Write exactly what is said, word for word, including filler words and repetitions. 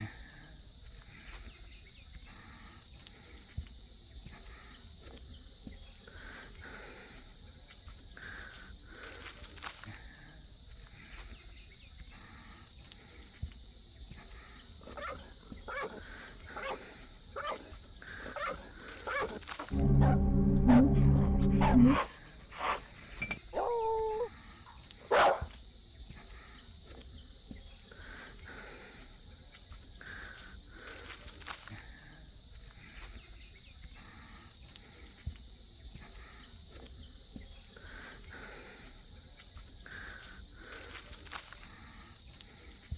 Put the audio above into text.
(no speech)